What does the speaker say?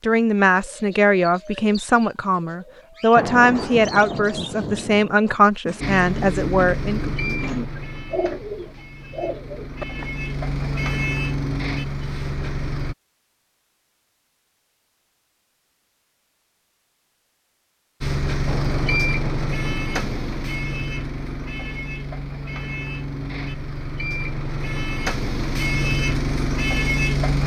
During the Mass, Snegiryov became somewhat calmer, though at times he had outbursts of the same unconscious and, as it were,